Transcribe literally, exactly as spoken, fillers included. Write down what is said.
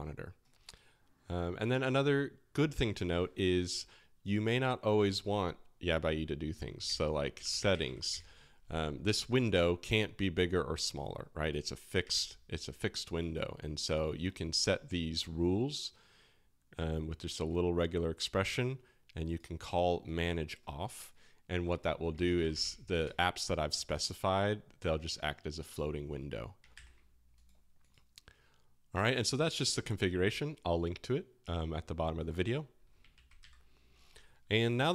monitor. Um, and then another good thing to note is you may not always want Yabai to do things. So like settings, um, this window can't be bigger or smaller, right? It's a fixed, it's a fixed window. And so you can set these rules um, with just a little regular expression, and you can call manage off. And what that will do is the apps that I've specified, they'll just act as a floating window. All right, and so that's just the configuration. I'll link to it um, at the bottom of the video. And now